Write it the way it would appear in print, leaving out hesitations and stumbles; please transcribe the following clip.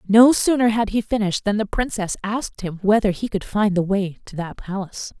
No sooner had he finished than the princess asked him whether he could find the way to that palace.